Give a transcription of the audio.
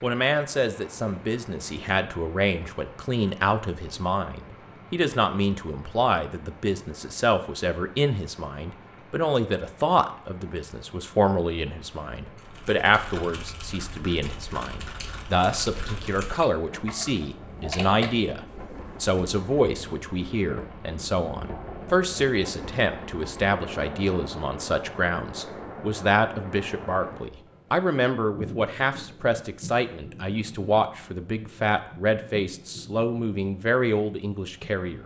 When a man says that some business he had to arrange went clean out of his mind, he does not mean to imply that the business itself was ever in his mind, but only that a thought of the business was formerly in his mind, but afterwards ceased to be in his mind. Thus, a particular color which we see is an idea, so is a voice which we hear, and so on. The first serious attempt to establish idealism on such grounds was that of Bishop Berkeley. I remember with what half-suppressed excitement I used to watch for the big, fat, red-faced, slow-moving, very old English carrier